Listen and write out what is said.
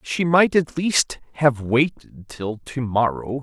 She might at least have waited till tomorrow